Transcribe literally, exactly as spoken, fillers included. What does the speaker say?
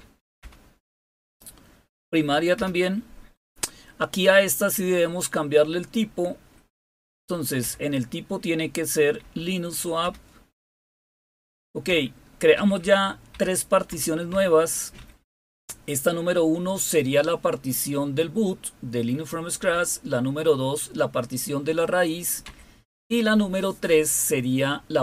primaria también. Aquí a esta sí debemos cambiarle el tipo. Entonces en el tipo tiene que ser Linux Swap. Ok, creamos ya tres particiones nuevas. Esta número uno sería la partición del boot de Linux from Scratch. La número dos la partición de la raíz. Y la número tres sería la